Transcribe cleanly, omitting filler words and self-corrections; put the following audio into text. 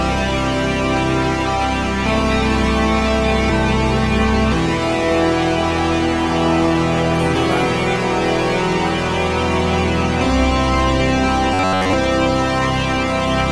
(no speech)